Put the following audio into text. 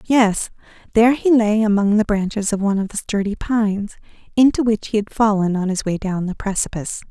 Yes, there he lay among the branches of one of the sturdy pines, into which he had fallen on his way down the precipice.